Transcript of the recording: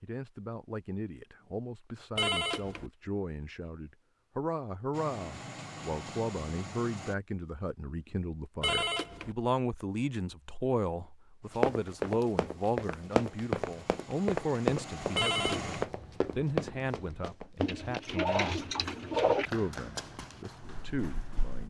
He danced about like an idiot, almost beside himself with joy, and shouted, "Hurrah, hurrah!" while Clawbonny hurried back into the hut and rekindled the fire. "You belong with the legions of toil, with all that is low and vulgar and unbeautiful." Only for an instant he hesitated. Then his hand went up, and his hat came off. 2 of them. Just 2, mind